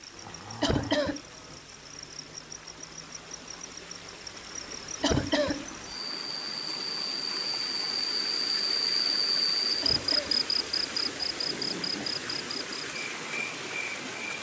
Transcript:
(no speech)